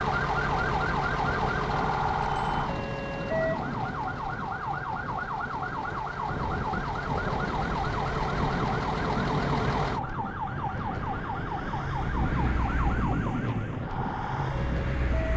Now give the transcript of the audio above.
(no speech)